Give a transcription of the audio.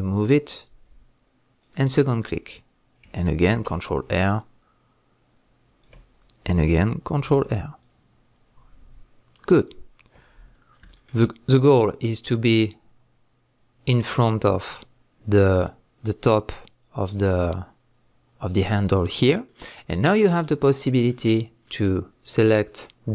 move it, and second click, and again Control R, and again Control R. Good. The goal is to be in front of the top of the handle here, and now you have the possibility to select